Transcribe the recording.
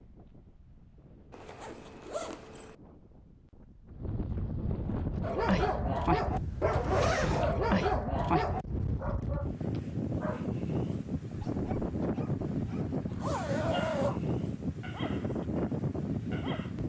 (no speech)